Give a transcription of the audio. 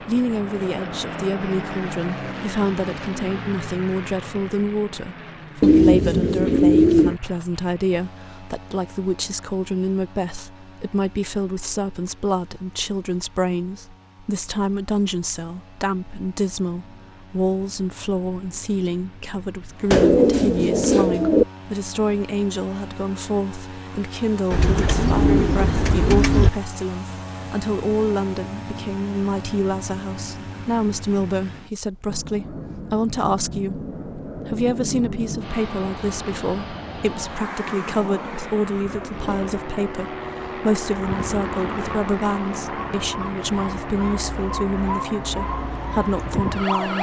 Leaning over the edge of the ebony cauldron, he found that it contained nothing more dreadful than water, for he laboured under a vague and unpleasant idea that, like the witch's cauldron in Macbeth, it might be filled with serpents' blood and children's brains. This time a dungeon cell, damp and dismal, walls and floor and ceiling covered with green and hideous slime. The destroying angel had gone forth and kindled with its fiery breath the awful pestilence, until all London became a mighty Lazarhouse. "Now, Mr. Milburgh," he said brusquely, "I want to ask you, have you ever seen a piece of paper like this before?" It was practically covered with orderly little piles of paper, most of them encircled with rubber bands, which might have been useful to him in the future, had not Thornton Lyne